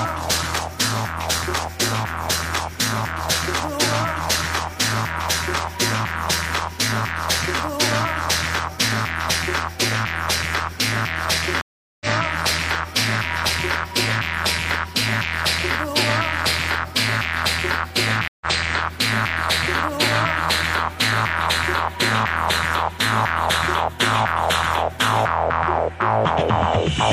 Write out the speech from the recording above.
(no speech)